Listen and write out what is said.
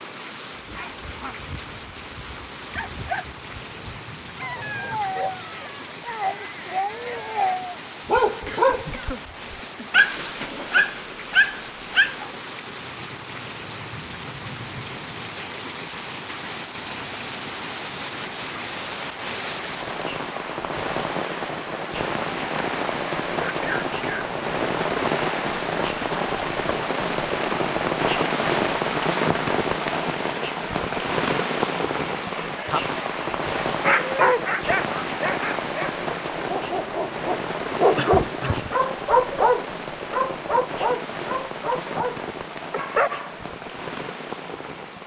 (no speech)